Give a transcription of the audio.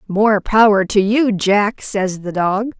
"More power to you, Jack," says the dog.